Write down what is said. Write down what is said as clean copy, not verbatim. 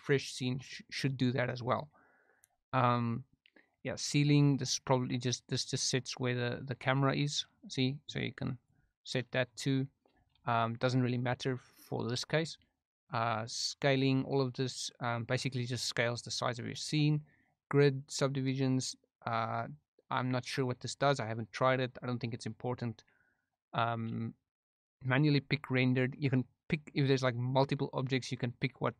fresh scene should do that as well. Yeah, ceiling, this probably just sets where the camera is. See, so you can set that too. Doesn't really matter for this case. Scaling, all of this basically just scales the size of your scene. Grid subdivisions, I'm not sure what this does. I haven't tried it. I don't think it's important. Manually pick rendered. You can pick, if there's like multiple objects, you can pick what